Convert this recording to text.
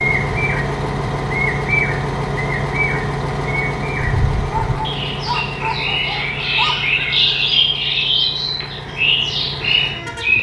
(no speech)